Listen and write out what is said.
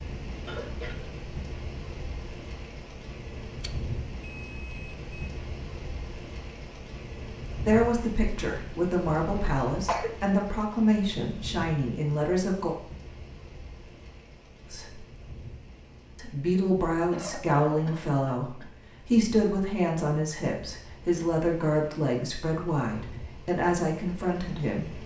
There was the picture, with the marble palace, and the proclamation shining in letters of gold. Beetle-browed, scowling fellow. He stood with hands on his hips, his leather-garbed legs spread wide, and as I confronted him,